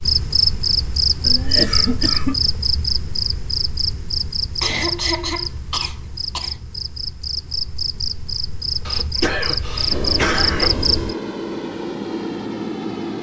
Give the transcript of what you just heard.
(no speech)